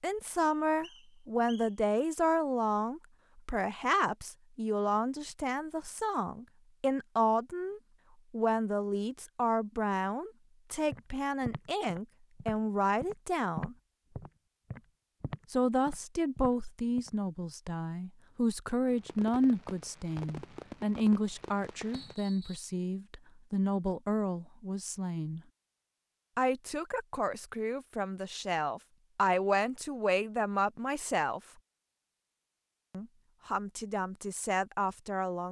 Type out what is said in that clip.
In summer, when the days are long, perhaps you'll understand the song. In autumn, when the leaves are brown, take pen and ink and write it down. So thus did both these nobles die, whose courage none could stain. An English archer then perceived the noble earl was slain. I took a corkscrew from the shelf. I went to weigh them up myself. Humpty Dumpty said after a long